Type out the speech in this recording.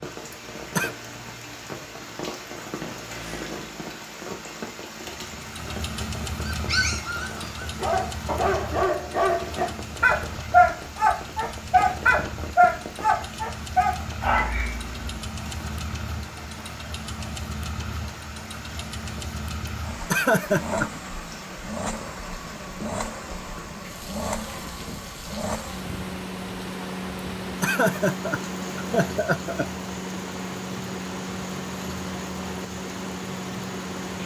(no speech)